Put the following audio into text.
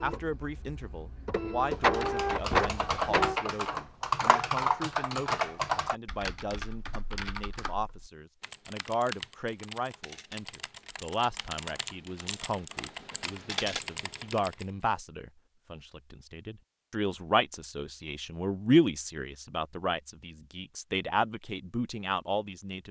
After a brief interval, the wide doors at the other end of the hall slid open, and the Stormtroop and notables, attended by a dozen company native officers and a guard of Kragan rifles, entered. The last time Rakid was in Konkroop, he was the guest of the Kigarkan ambassador, von Schlichten stated. Israel's Rights Association were really serious about the rights of these geeks. They'd advocate booting out all these native